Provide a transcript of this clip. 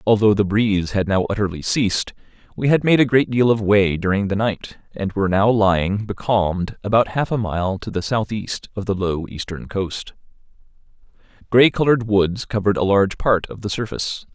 Although the breeze had now utterly ceased, we had made a great deal of way during the night, and were now lying becalmed about 1/2 mile to the southeast of the low eastern coast. Grey-colored woods covered a large part of the surface,